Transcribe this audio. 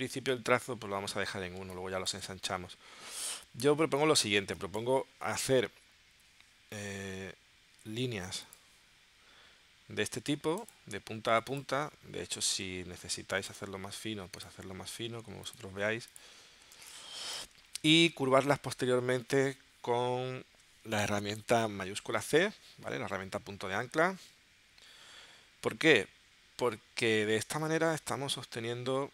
principio el trazo pues lo vamos a dejar en 1, luego ya los ensanchamos. Yo propongo lo siguiente, propongo hacer líneas de este tipo, de punta a punta. De hecho, si necesitáis hacerlo más fino, pues hacerlo más fino, como vosotros veáis. Y curvarlas posteriormente con la herramienta mayúscula C, ¿vale? La herramienta punto de ancla. ¿Por qué? Porque de esta manera estamos obteniendo